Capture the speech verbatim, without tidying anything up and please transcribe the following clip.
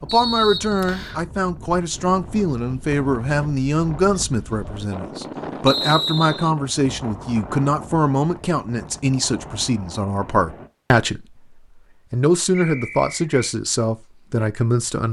Upon my return, I found quite a strong feeling in favor of having the young gunsmith represent us. But after my conversation with you, could not for a moment countenance any such proceedings on our part. Hatchet. And no sooner had the thought suggested itself than I commenced to